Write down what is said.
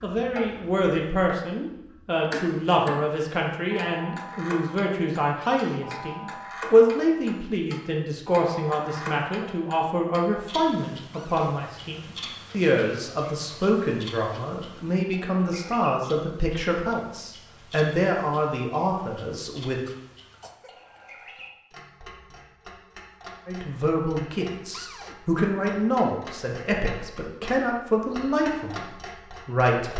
A very worthy person, a true lover of his country, and whose virtues I highly esteem, was lately pleased in discoursing on this matter to offer a refinement upon my scheme. The heroes of the spoken drama may become the stars of the picture pelts, and there are the authors with great verbal gifts who can write novels and epics, but cannot for the life of them write